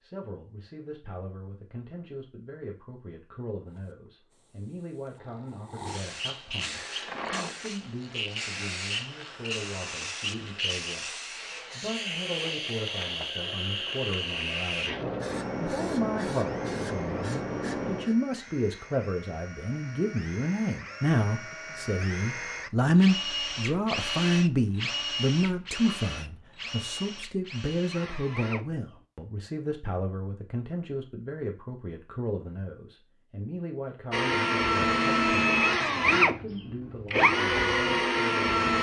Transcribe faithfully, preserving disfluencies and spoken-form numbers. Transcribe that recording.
Several receive this palaver with a contemptuous but very appropriate curl of the nose, and Mealy White Cotton offers to bet a half pint. I couldn't do the like again with no sort of welcome to even say yes. But I had already fortified myself on this quarter of my morality. With all my heart, said I, but you must be as clever as I've been and give me your name. Now, said he, Lyman, draw a fine bead, but not too fine. A soapstick bears up her ball well. Receive this palaver with a contemptuous but very appropriate curl of the nose, and Mealy White Cotton couldn't do the like.